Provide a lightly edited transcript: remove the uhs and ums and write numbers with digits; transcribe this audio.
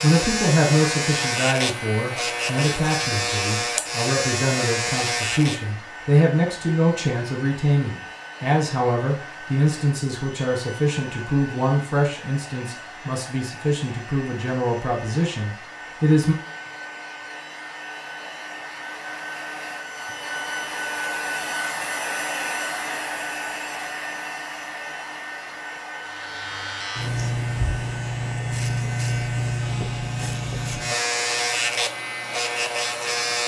When the people have no sufficient value for and attachment to a representative constitution, they have next to no chance of retaining it. As, however, the instances which are sufficient to prove one fresh instance must be sufficient to prove a general proposition, it is